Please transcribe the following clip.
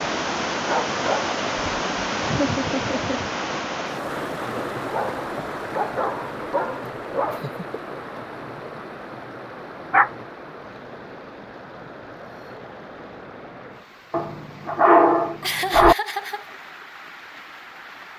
(no speech)